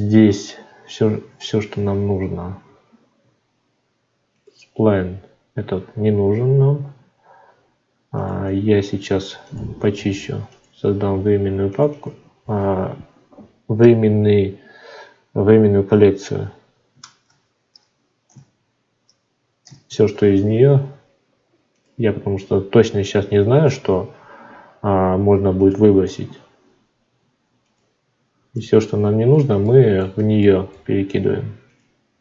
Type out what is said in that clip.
Здесь все, что нам нужно. Сплайн этот не нужен нам. Я сейчас почищу, создам временную папку, временную коллекцию. Все, что из нее. Я потому что точно сейчас не знаю, что можно будет выбросить. И все, что нам не нужно, мы в нее перекидываем.